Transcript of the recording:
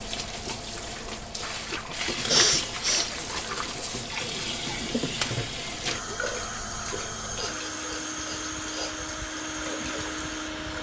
(no speech)